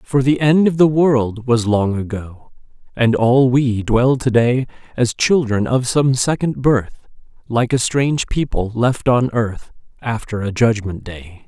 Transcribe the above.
For the end of the world was long ago, and all we dwell today as children of some second birth, like a strange people left on earth after a judgment day.